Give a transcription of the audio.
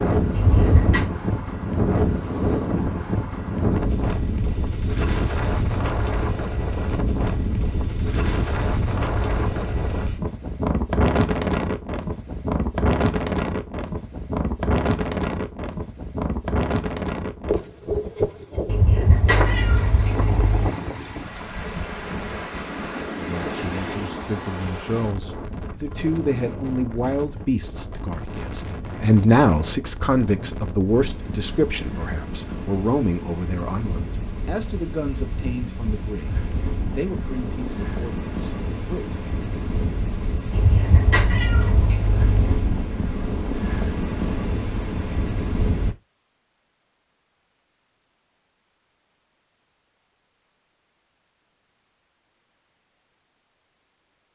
Hitherto they had only wild beasts to guard against, and now 6 convicts of the worst description, perhaps, were roaming over their island. As to the guns obtained from the brig, they were pretty pieces of ordnance.